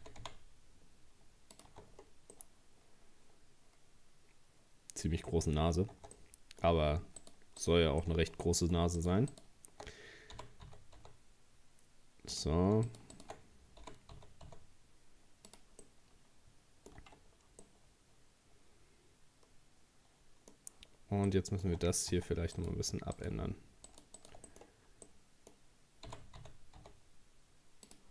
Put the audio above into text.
Ziemlich große Nase. Aber soll ja auch eine recht große Nase sein. So. Und jetzt müssen wir das hier vielleicht noch mal ein bisschen abändern.